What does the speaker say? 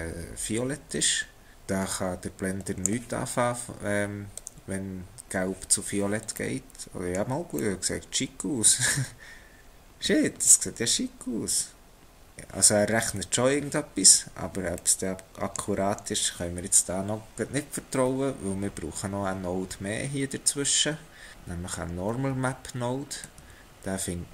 violett ist. Da kann der Blender nichts anfangen, wenn Gelb zu Violett geht. Oder ja, mal gut, er sieht schick aus. Shit, das sieht ja schick aus. Also er rechnet schon irgendetwas, aber ob es dann akkurat ist, können wir jetzt da noch nicht vertrauen, weil wir brauchen noch einen Node mehr hier dazwischen, nämlich einen Normal Map Node. Den findet